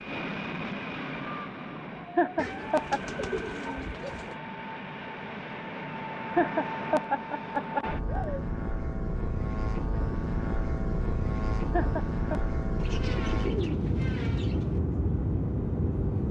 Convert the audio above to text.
(no speech)